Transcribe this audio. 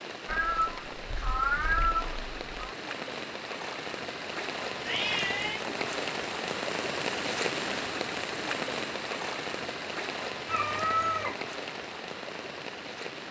(no speech)